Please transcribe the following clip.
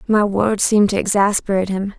My words seemed to exasperate him.